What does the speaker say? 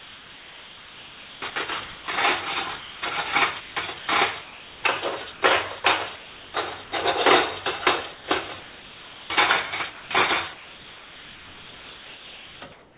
(no speech)